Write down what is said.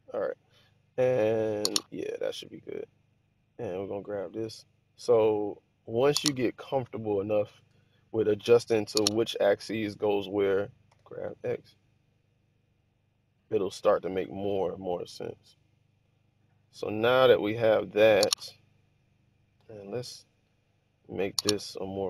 All right. And yeah, that should be good. And we're going to grab this. So once you get comfortable enough with adjusting to which axis goes where, grab X, it'll start to make more and more sense. So now that we have that, and let's make this a more